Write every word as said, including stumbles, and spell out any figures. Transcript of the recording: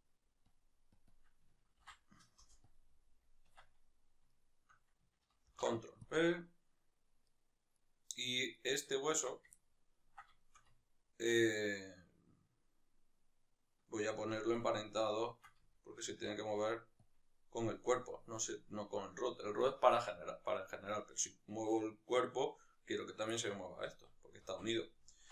Control P. Y este hueso eh, voy a ponerlo emparentado porque se tiene que mover con el cuerpo, no, se, no con el root. El root es para generar, para generar, pero si muevo el cuerpo quiero que también se mueva esto porque está unido.